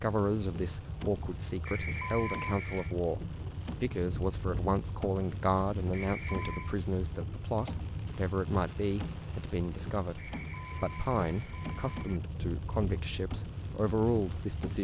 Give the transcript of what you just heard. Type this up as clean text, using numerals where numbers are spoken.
discoverers of this awkward secret had held a council of war. Vickers was for at once calling the guard and announcing to the prisoners that the plot, whatever it might be, had been discovered. But Pine, accustomed to convict ships, overruled this decision.